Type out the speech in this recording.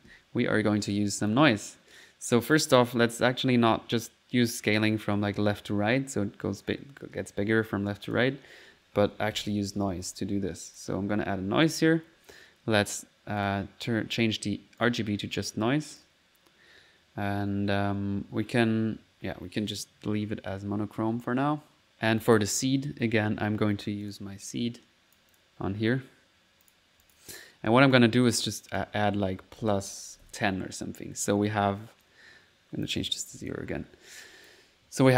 we are going to use some noise. So first off, let's actually not just use scaling from like left to right, so it gets bigger from left to right, but actually use noise to do this. So I'm going to add a noise here. Let's change the RGB to just noise, and we can just leave it as monochrome for now. And for the seed, again, I'm going to use my seed on here. And what I'm going to do is just add like +10 or something. So we have, I'm going to change this to 0 again. So we